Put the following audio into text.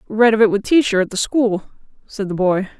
"Read of it with teacher at the school," said the boy.